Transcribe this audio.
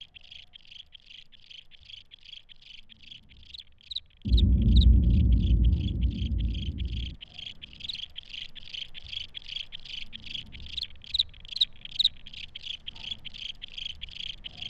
(no speech)